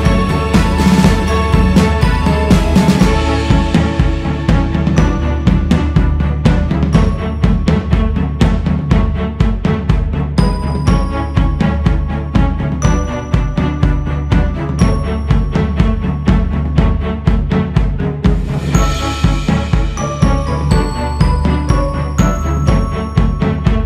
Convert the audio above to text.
(no speech)